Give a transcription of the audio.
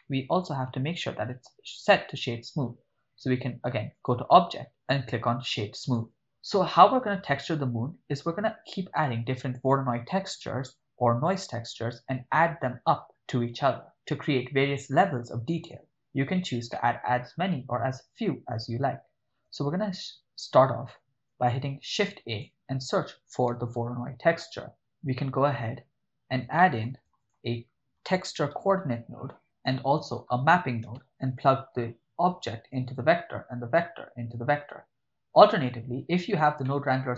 we also have to make sure that it's set to shade smooth. So we can again go to object and click on shade smooth. So how we're going to texture the moon is we're going to keep adding different Voronoi textures or noise textures and add them up to each other to create various levels of detail. You can choose to add as many or as few as you like. So we're going to start off by hitting Shift A and search for the Voronoi texture. We can go ahead and add in a texture coordinate node and also a mapping node and plug the object into the vector and the vector into the vector. Alternatively, if you have the Node Wrangler